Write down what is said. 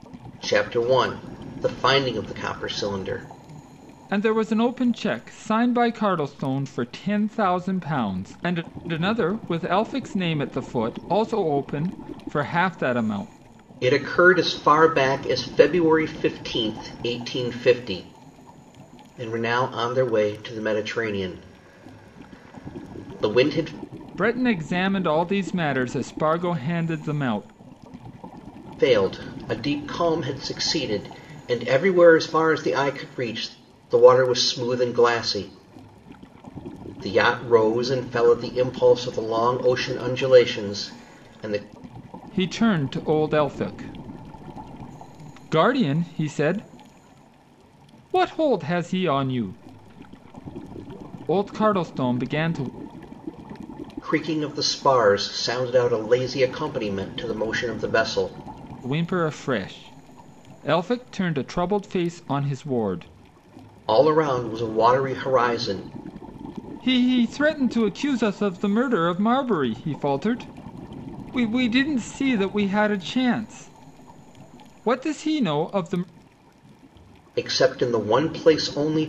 Chapter 1. The Finding of the Copper Cylinder. And there was an open check signed by Cardlestone for £10,000, and another with Elphick's name at the foot, also open, for half that amount. It occurred as far back as February 15th, 1850, and were now on their way to the Mediterranean. The wind had... Breton examined all these matters as Spargo handed them out. Failed. A deep calm had succeeded, and everywhere as far as the eye could reach, the water was smooth and glassy. The yacht rose and fell at the impulse of the long ocean undulations, and the... He turned to old Elphick. "Guardian," he said, "what hold has he on you?" Old Cardlestone began to... Creaking of the spars sounded out a lazy accompaniment to the motion of the vessel. Whimper afresh. Elphick turned a troubled face on his ward. All around was a watery horizon. He threatened to accuse us of the murder of Marbury, he faltered. We didn't see that we had a chance. What does he know of the... Except in the one place only